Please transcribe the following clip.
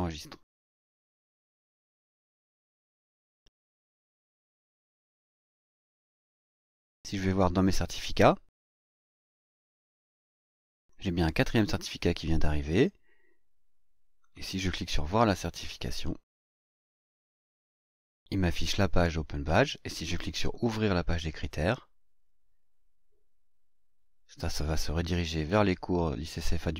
enregistre. Si je vais voir dans mes certificats, j'ai bien un 4e certificat qui vient d'arriver. Et si je clique sur voir la certification, il m'affiche la page Open Badge. Et si je clique sur ouvrir la page des critères, ça va se rediriger vers les cours d'ICCFA du